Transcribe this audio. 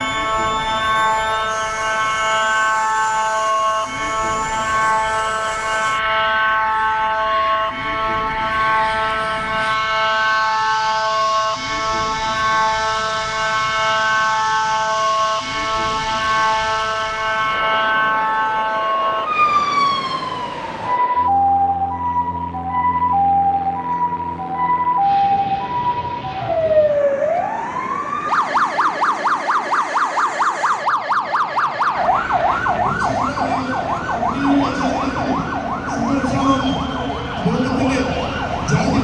(no speech)